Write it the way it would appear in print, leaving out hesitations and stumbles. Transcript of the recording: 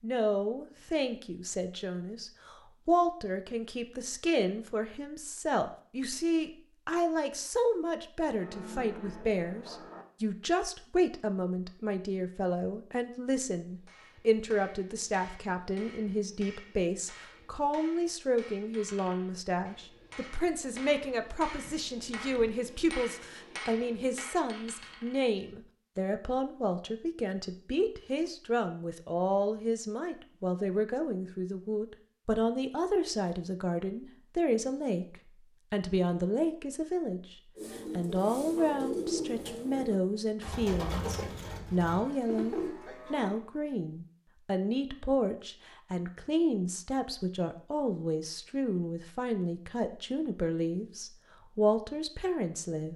"No, thank you," said Jonas. "Walter can keep the skin for himself. You see, I like so much better to fight with bears." "You just wait a moment, my dear fellow, and listen," interrupted the staff captain in his deep bass, calmly stroking his long mustache. "The prince is making a proposition to you in his his son's name." Thereupon Walter began to beat his drum with all his might while they were going through the wood. But on the other side of the garden there is a lake, and beyond the lake is a village, and all around stretch meadows and fields, now yellow, now green, a neat porch, and clean steps which are always strewn with finely cut juniper leaves. Walter's parents live.